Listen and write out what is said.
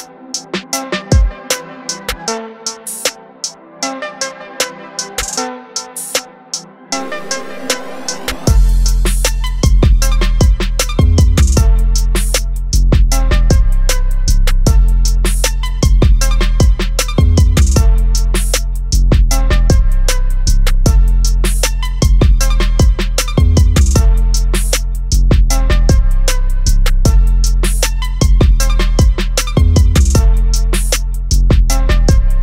(no speech)